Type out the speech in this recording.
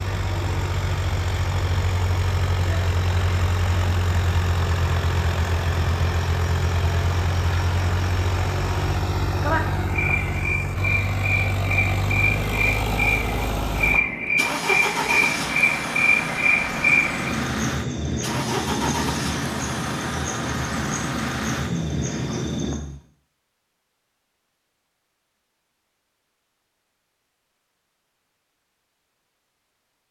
(no speech)